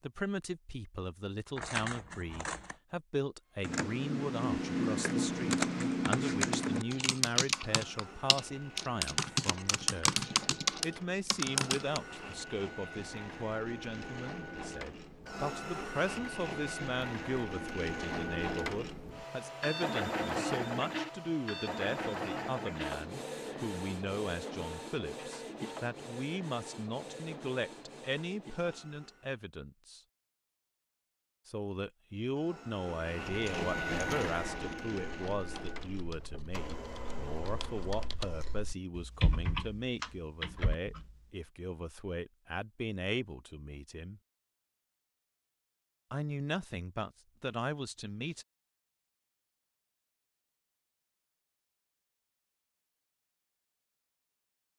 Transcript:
The primitive people of the little town of Bree have built a greenwood arch across the street, under which the newly married pair shall pass in triumph from the church. "It may seem without the scope of this inquiry, gentlemen," he said, "but the presence of this man Gilverthwaite in the neighbourhood has evidently so much to do with the death of the other man, whom we know as John Phillips, that we must not neglect any pertinent evidence." "So that you'd no idea whatever as to who it was that you were to meet, nor for what purpose he was coming to meet Gilverthwaite, if Gilverthwaite had been able to meet him?" "I knew nothing but that I was to meet